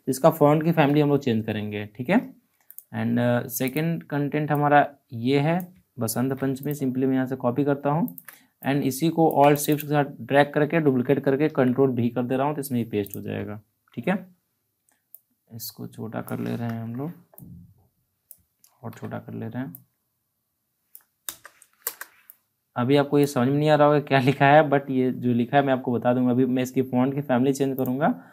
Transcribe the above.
इसका फॉन्ट की फैमिली हम लोग चेंज करेंगे, ठीक है। एंड सेकंड कंटेंट हमारा ये है बसंत पंचमी, सिंपली मैं यहाँ से कॉपी करता हूँ एंड इसी को ऑल्ट शिफ्ट के साथ ड्रैग करके डुप्लीकेट करके कंट्रोल भी कर दे रहा हूँ, तो इसमें ही पेस्ट हो जाएगा, ठीक है। इसको छोटा कर ले रहे हैं हम लोग और छोटा कर ले रहे हैं। अभी आपको ये समझ में नहीं आ रहा होगा क्या लिखा है, बट ये जो लिखा है मैं आपको बता दूंगा। अभी मैं इसकी फॉन्ट की फैमिली चेंज करूंगा